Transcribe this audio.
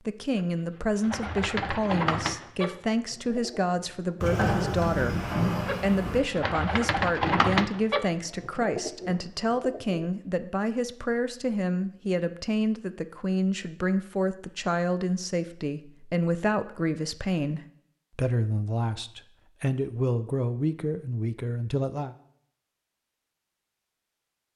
The king, in the presence of Bishop Paulinus, gave thanks to his gods for the birth of his daughter, and the bishop on his part began to give thanks to Christ, and to tell the king that by his prayers to him he had obtained that the queen should bring forth the child in safety, and without grievous pain. Better than the last, and it will grow weaker and weaker until at last